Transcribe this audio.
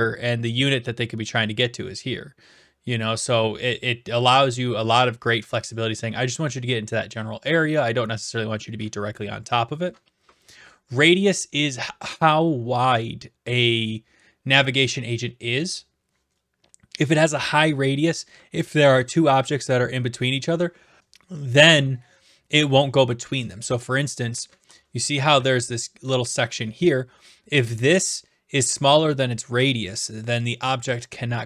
and the unit that they could be trying to get to is here, you know, so it allows you a lot of great flexibility, saying, I just want you to get into that general area. I don't necessarily want you to be directly on top of it. Radius is how wide a navigation agent is. If it has a high radius, if there are two objects that are in between each other, then it won't go between them. So for instance, you see how there's this little section here. If this is smaller than its radius, then the object cannot